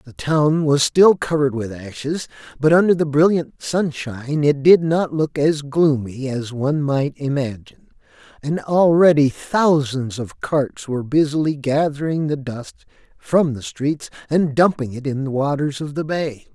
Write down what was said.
The town was still covered with ashes, but under the brilliant sunshine it did not look as gloomy as one might imagine, and already thousands of carts were busily gathering the dust from the streets and dumping it in the waters of the bay.